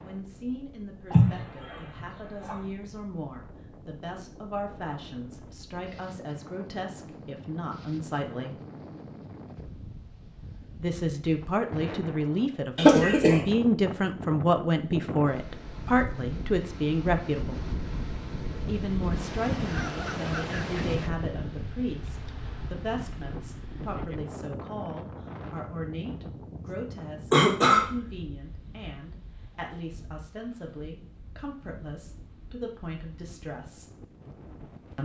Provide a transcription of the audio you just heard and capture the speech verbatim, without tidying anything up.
When seen in the perspective of half a dozen years or more, the best of our fashions strike us as grotesque, if not unsightly. This is due partly to the relief it affords in being different from what went before it, partly to its being reputable. Even more strikingly than the everyday habit of the priest, the vestments, properly so called, are ornate, grotesque, inconvenient, and, at least ostensibly, comfortless to the point of distress.